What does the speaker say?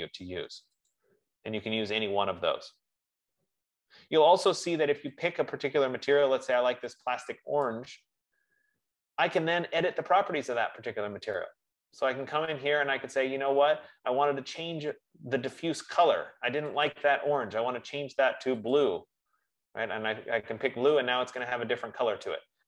to use. And you can use any one of those. You'll also see that if you pick a particular material, let's say I like this plastic orange, I can then edit the properties of that particular material. So I can come in here and I could say, you know what? I wanted to change the diffuse color. I didn't like that orange. I want to change that to blue, right? And I can pick blue and now it's going to have a different color to it.